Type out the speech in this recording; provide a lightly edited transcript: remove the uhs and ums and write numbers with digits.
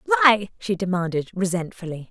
Why? She demanded resentfully.